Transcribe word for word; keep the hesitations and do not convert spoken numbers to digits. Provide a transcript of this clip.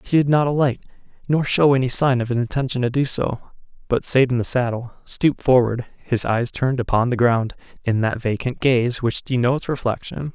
He did not alight, nor show any sign of an intention to do so, but sate in the saddle, stooped forward, his eyes turned upon the ground, in that vacant gaze which denotes reflection.